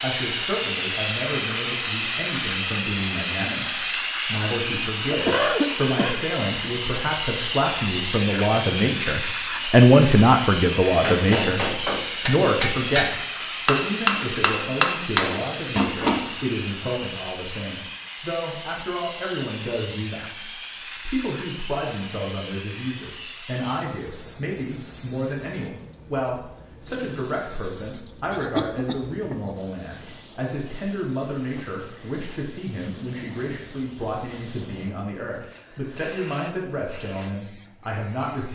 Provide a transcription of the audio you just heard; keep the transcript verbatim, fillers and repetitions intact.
I should certainly have never been able to do anything from being magnanimous. My horses were good, for my assailant would perhaps have slapped me from the laws of nature, and one cannot forgive the laws of nature, nor to forget, for even if it were owing to the laws of nature, it is insulting all the same. Though, after all, everyone does do that. People do pride themselves on their diseases, and I do, maybe more than anyone. Well, such a direct person I regard as the real normal man, as his tender mother nature wished to see him when she graciously brought him into being on the earth. But set your minds at rest, gentlemen. I have not received